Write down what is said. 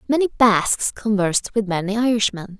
Many Basques conversed with many Irishmen.